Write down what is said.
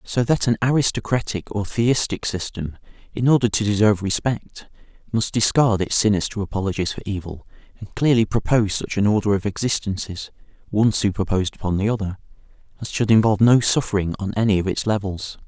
So that an aristocratic or theistic system, in order to deserve respect, must discard its sinister apologies for evil and clearly propose such an order of existences, one superposed upon the other, as should involve no suffering on any of its levels.